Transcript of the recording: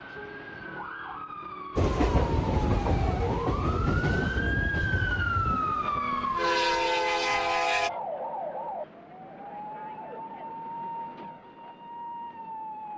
(no speech)